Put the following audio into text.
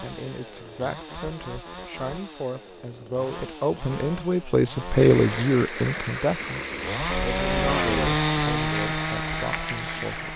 and in its exact center, shining forth as though it opened into a place of pale azure incandescence, was a marvelous homeward-set rocking portal.